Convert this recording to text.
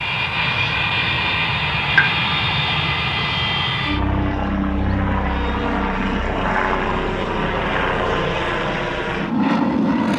(no speech)